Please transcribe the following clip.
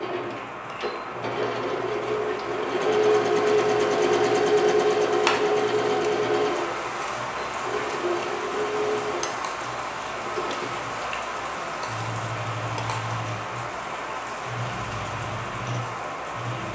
(no speech)